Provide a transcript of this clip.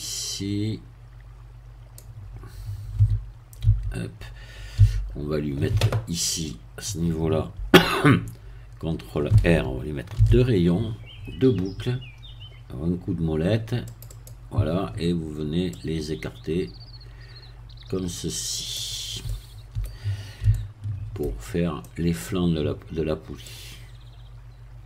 ici. Hop. On va lui mettre ici, à ce niveau-là, CTRL R, on va lui mettre 2 rayons, 2 boucles, un coup de molette, voilà, et vous venez les écarter comme ceci, pour faire les flancs de la poulie.